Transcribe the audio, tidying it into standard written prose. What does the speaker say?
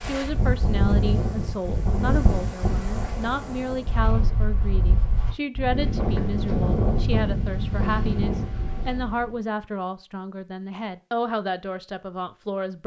She was a personality, a soul, not a vulgar woman, not merely callous or greedy. She dreaded to be miserable. She had a thirst for happiness, and the heart was after all stronger than the head. Oh, how that doorstep of Aunt Flora's